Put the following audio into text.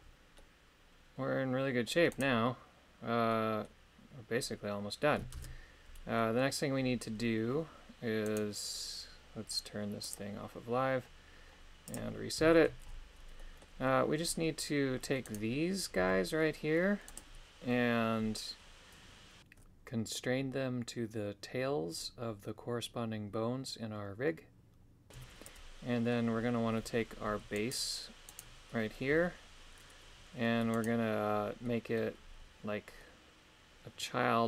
we're in really good shape now. We're basically almost done. The next thing we need to do is, let's turn this thing off of live and reset it. We just need to take these guys right here and constrain them to the tails of the corresponding bones in our rig. And then we're going to want to take our base right here, and we're going to make it like a child